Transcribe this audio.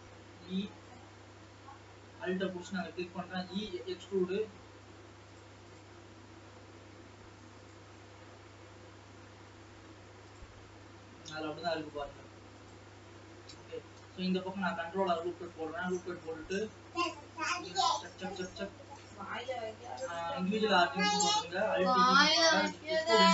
E alt push நான் click பண்றேன் E extrude அது அப்படிதான் இருக்கு பாருங்க ஓகே சோ இந்த பக்கம் நான் கண்ட்ரோல் ஆர் லூப் கட் போடுறேன் லூப் கட் போட்டுட்டு செக் வாயில இண்டிவிஜுவல் ஆர்டிங் போடுங்க alt